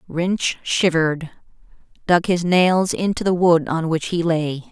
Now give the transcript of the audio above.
Wrench shivered, dug his nails into the wood on which he lay.